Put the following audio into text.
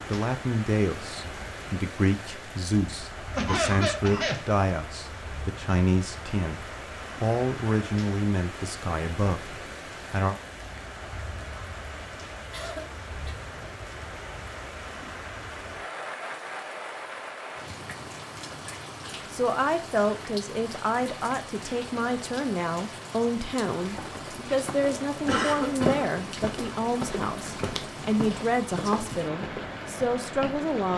the Latin Deus, the Greek Zeus, the Sanskrit Dayas, the Chinese Tian, all originally meant the sky above, and are So I felt as if I'd ought to take my turn now, own town, because there is nothing for him there but the almshouse, and he dreads a hospital, so struggles along